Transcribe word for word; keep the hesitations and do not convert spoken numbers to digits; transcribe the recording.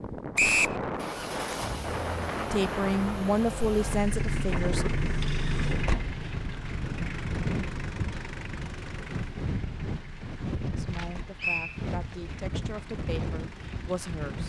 Tapering, wonderfully sensitive figures. Small the fact that the texture of the paper was hers.